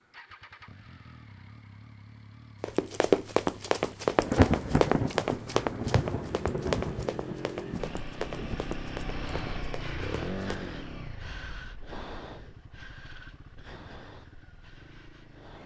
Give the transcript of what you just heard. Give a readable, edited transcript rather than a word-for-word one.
(no speech)